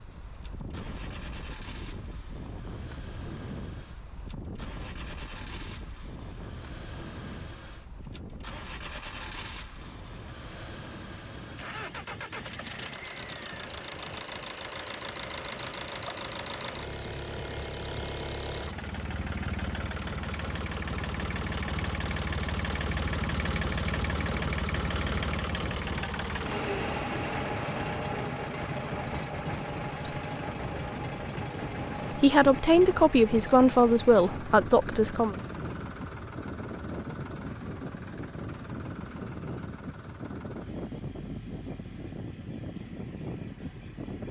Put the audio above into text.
He had obtained a copy of his grandfather's will at Doctors' Commons.